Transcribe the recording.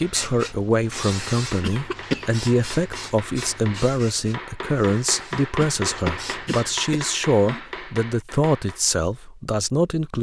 keeps her away from company, and the effect of its embarrassing occurrence depresses her. But she is sure that the thought itself does not include